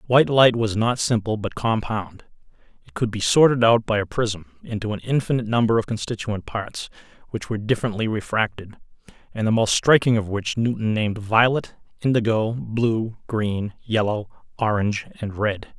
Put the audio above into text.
White light was not simple but compound. It could be sorted out by a prism into an infinite number of constituent parts, which were differently refracted, and the most striking of which Newton named violet, indigo, blue, green, yellow, orange, and red.